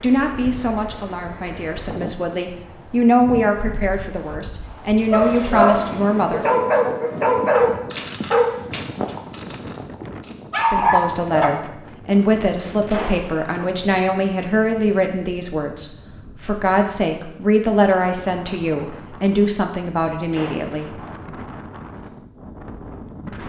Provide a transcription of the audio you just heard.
"Do not be so much alarmed, my dear," said Miss Woodley. "You know we are prepared for the worst, and you know you promised your mother." Then closed a letter, and with it a slip of paper on which Naomi had hurriedly written these words: "For God's sake, read the letter I send to you, and do something about it immediately."